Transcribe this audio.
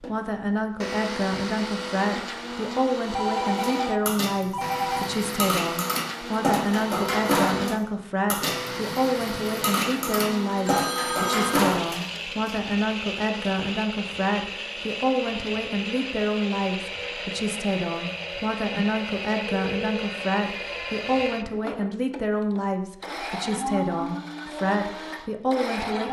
Mother and Uncle Edgar and Uncle Fred, they all went away and lived their own lives, but she stayed on. Mother and Uncle Edgar and Uncle Fred, they all went away and lived their own lives, but she stayed on. Mother and Uncle Edgar and Uncle Fred, they all went away and lived their own lives, but she stayed on. Mother and Uncle Edgar and Uncle Fred, they all went away and lived their own lives, but she stayed on. Fred, they all went away